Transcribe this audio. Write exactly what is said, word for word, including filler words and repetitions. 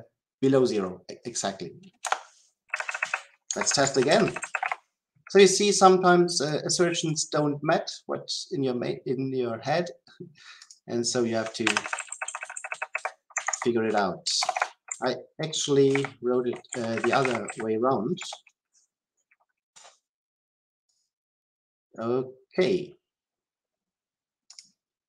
below zero, exactly. Let's test again. So you see sometimes uh, assertions don't match what's in your in your head, and so you have to figure it out. I actually wrote it uh, the other way around. Okay.